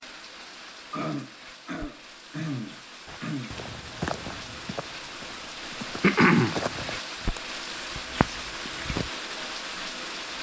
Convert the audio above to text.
(no speech)